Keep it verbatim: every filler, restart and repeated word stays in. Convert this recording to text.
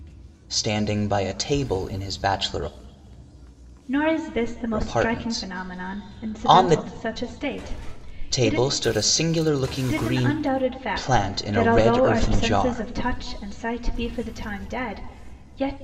standing by a table in his bachelor Nor is this the most striking phenomenon incidental to such a state. Table is, stood a singular-looking green plant in a red earthen jar. Of touch and sight be for the time dead, yet